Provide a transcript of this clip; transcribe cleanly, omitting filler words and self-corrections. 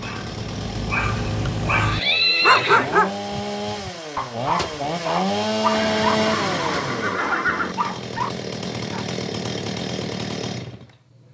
(no speech)